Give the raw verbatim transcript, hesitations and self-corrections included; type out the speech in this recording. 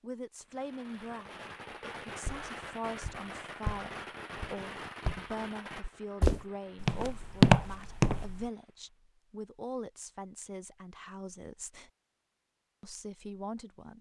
with its flaming breath, would set a forest on fire, or burn up a field of grain, or for that matter, a village, with all its fences and houses, if he wanted one.